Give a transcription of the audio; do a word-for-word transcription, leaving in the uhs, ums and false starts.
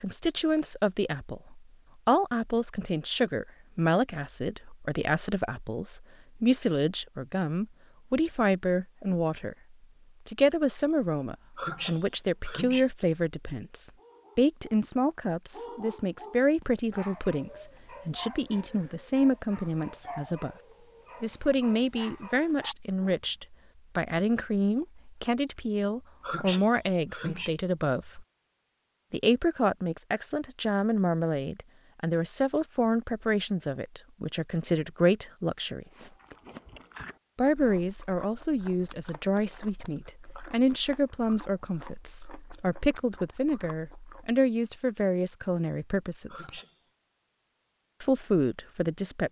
Constituents of the apple. All apples contain sugar, malic acid, or the acid of apples, mucilage, or gum, woody fiber, and water, together with some aroma, on which their peculiar flavor depends. Baked in small cups, this makes very pretty little puddings, and should be eaten with the same accompaniments as above. This pudding may be very much enriched by adding cream, candied peel, or more eggs than stated above. The apricot makes excellent jam and marmalade, and there are several foreign preparations of it, which are considered great luxuries. Barberries are also used as a dry sweetmeat, and in sugar plums or comfits, are pickled with vinegar, and are used for various culinary purposes. Food for the dyspeptic.